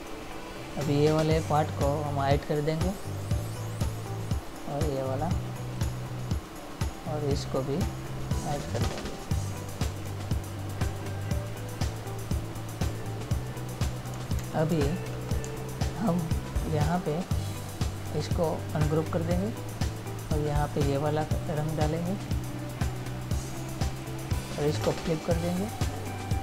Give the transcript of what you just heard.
अभी ये वाले पार्ट को हम हाइड कर देंगे और ये वाला और इसको भी हाइड कर देंगे। अभी हम यहाँ पे इसको अनग्रुप कर देंगे और यहाँ पे ये वाला रंग डालेंगे और इसको फ्लिप कर देंगे